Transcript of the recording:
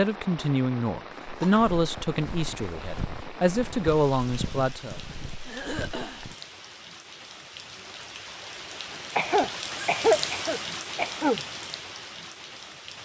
Instead of continuing north, the Nautilus took an easterly heading, as if to go along this plateau.